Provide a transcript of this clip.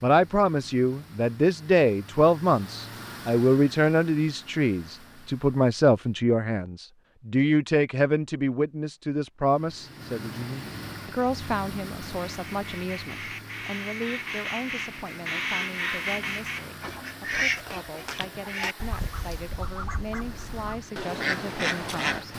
But I promise you that this day, 12 months, I will return under these trees to put myself into your hands. Do you take heaven to be witness to this promise? Said the genie. The girls found him a source of much amusement, and relieved their own disappointment in finding the red mystery of quick bubbles by getting McNutt excited over many sly suggestions of hidden crimes.